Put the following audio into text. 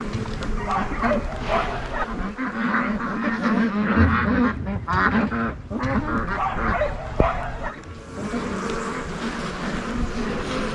(no speech)